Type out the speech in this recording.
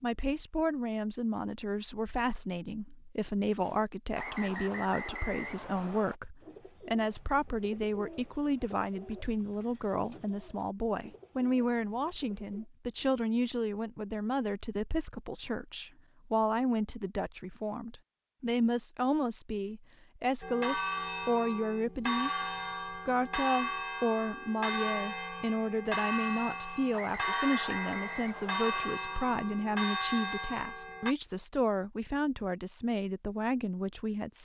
My pasteboard rams and monitors were fascinating, if a naval architect may be allowed to praise his own work, and as property they were equally divided between the little girl and the small boy. When we were in Washington, the children usually went with their mother to the Episcopal Church, while I went to the Dutch Reformed. They must almost be Aeschylus or Euripides, Goethe or Molière, in order that I may not feel after finishing them a sense of virtuous pride in having achieved a task. Reached the store, we found to our dismay that the wagon which we had